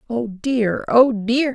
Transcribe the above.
Oh dear, oh dear.